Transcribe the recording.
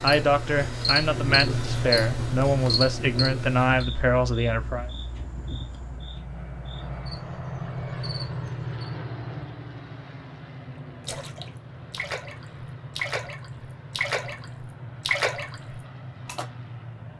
Aye, Doctor. I am not the man to despair. No one was less ignorant than I of the perils of the Enterprise.